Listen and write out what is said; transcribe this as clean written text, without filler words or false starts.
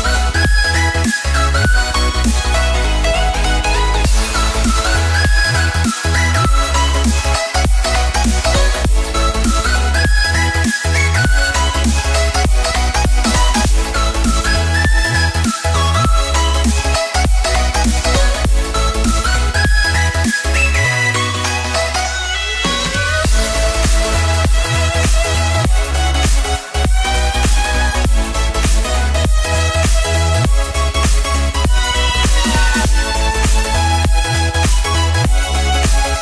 (no speech)